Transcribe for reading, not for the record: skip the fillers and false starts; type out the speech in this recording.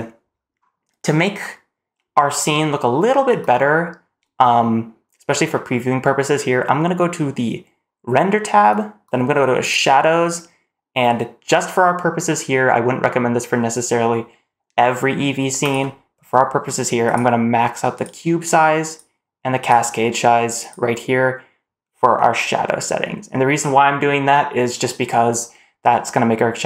to make our scene look a little bit better, especially for previewing purposes here, I'm going to go to the Render tab, then I'm going to go to Shadows, and just for our purposes here, I wouldn't recommend this for necessarily every Eevee scene. For our purposes here, I'm going to max out the cube size and the cascade size right here for our shadow settings. And the reason why I'm doing that is just because that's going to make our